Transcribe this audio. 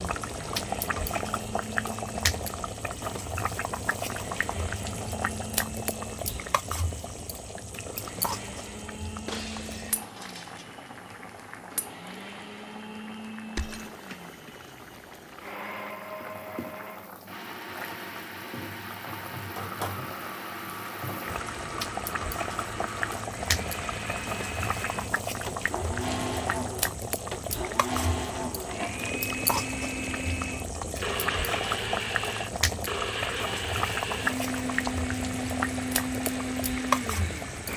(no speech)